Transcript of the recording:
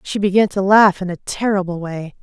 She began to laugh in a terrible way.